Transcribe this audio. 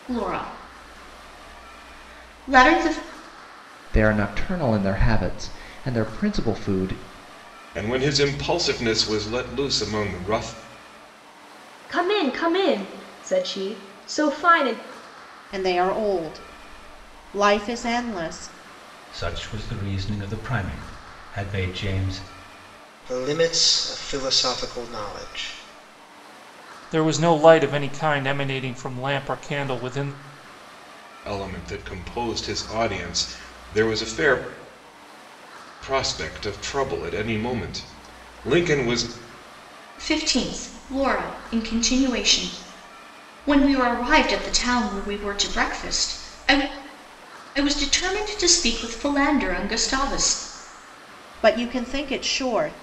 Plural. Letters of... They are nocturnal in their habits, and their principal food... And when his impulsiveness was let loose among the rough... Come in, said she, so fine and they are old. Life is endless. Such was the reasoning of the primate, had made James... The limits of philosophical knowledge. There was no light of any kind emanating from lamp or candle within... element that composed his audience. There was a fair prospect of trouble at any moment. Lincoln was... 15th, Laura, in continuation. When we arrived at the town where we were to breakfast, I was determined to speak with Philander and Gustavus. But you can think it short.